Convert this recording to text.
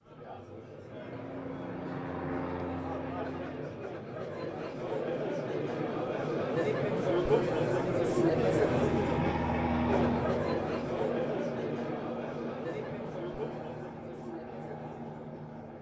(no speech)